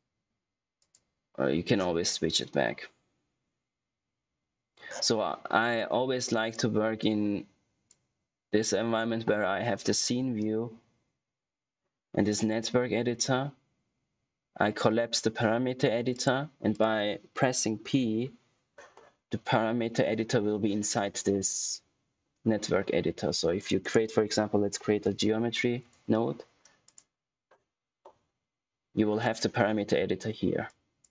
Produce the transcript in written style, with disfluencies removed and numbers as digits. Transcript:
you can always switch it back. So I always like to work in this environment where I have the scene view and this network editor. I collapse the parameter editor, and by pressing P, the parameter editor will be inside this network editor. So if you create, for example, let's create a geometry node, you will have the parameter editor here.